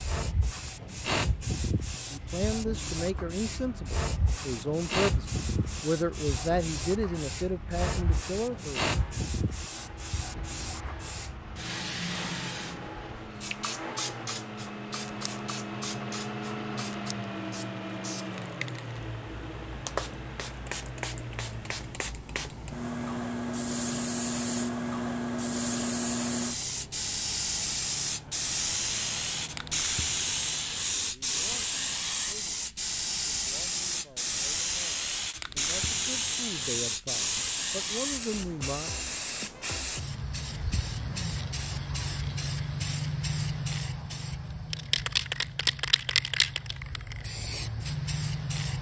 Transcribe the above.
He planned this to make her insensible to his own purposes. Whether it was that he did it in a fit of passion to kill her, they had found, but one of them remarked,